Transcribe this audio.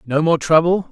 No more trouble?